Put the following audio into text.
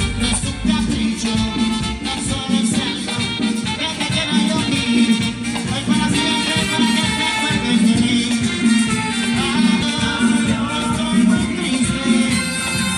(no speech)